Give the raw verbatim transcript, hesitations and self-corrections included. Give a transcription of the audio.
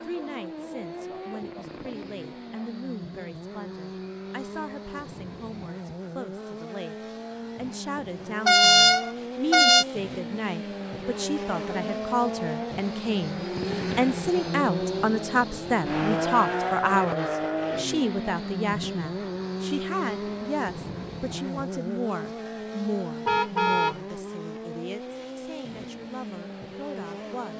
three nights since, when it was pretty late, and the moon very splendid, I saw her passing homewards close to the lake, and shouted down to her, meaning to say good night, but she thought that I had called her, and came, and sitting out on the top step we talked for hours, she without the yashmak. She had, yes, but she wanted more, more, more, the silly idiot, saying that your lover, Rudolph, was